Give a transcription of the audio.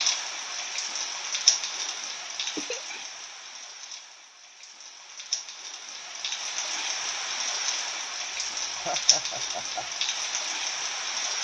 (no speech)